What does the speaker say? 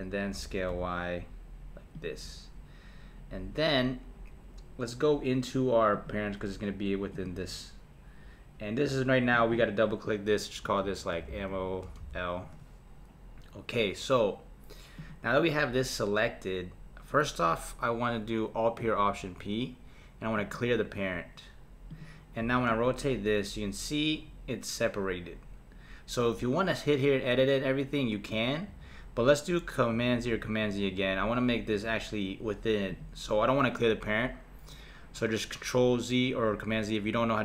and then scale y like this. And then let's go into our parents because it's going to be within this. And this is right now, we got to double click this, just call this like MOL. Okay, so now that we have this selected, first off, I want to do Alt P or Option P, and I want to clear the parent. And now when I rotate this, you can see it's separated. So if you want to hit here and edit it, everything, you can. But let's do Command Z or Command Z again. I want to make this actually within it. So I don't want to clear the parent. So just Control Z or Command Z if you don't know how